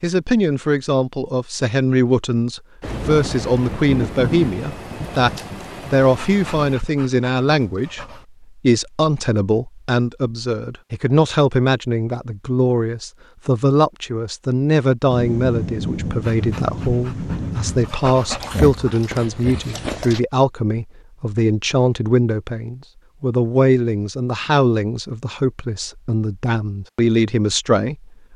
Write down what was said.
His opinion, for example, of Sir Henry Wotton's verses on the Queen of Bohemia, that there are few finer things in our language, is untenable and absurd. He could not help imagining that the glorious, the voluptuous, the never-dying melodies which pervaded that hall, as they passed, filtered and transmuted through the alchemy of the enchanted window panes, were the wailings and the howlings of the hopeless and the damned. We lead him astray,